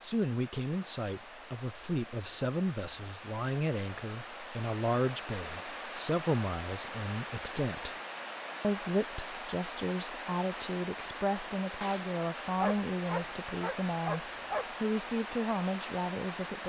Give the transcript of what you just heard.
Soon we came in sight of a fleet of 7 vessels lying at anchor in a large bay, several miles in extent. His lips, gestures, attitude expressed in the proud girl a fawning eagerness to please the man, who received her homage rather as if it